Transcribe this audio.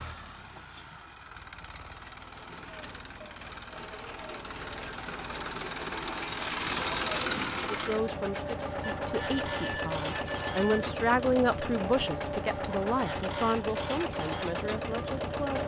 It grows from 6 feet to 8 feet high, and when straggling up through bushes to get to the light, the frond will sometimes measure as much as 12